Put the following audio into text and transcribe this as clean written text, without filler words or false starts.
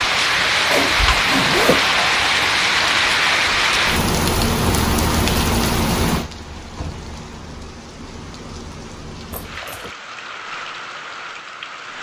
(no speech)